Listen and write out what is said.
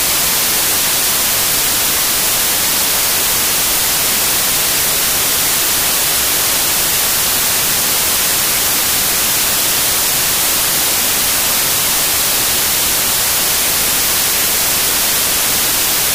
(no speech)